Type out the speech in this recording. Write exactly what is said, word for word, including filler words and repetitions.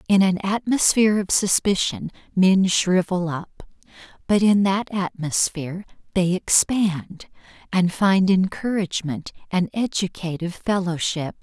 In an atmosphere of suspicion, men shrivel up. But in that atmosphere, they expand and find encouragement and educative fellowship.